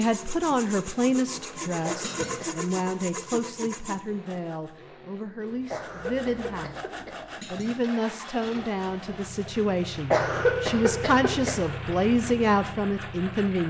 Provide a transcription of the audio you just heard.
had put on her plainest dress and wound a closely patterned veil over her least vivid hat. But even thus toned down to the situation, she was conscious of blazing out from it inconveniently.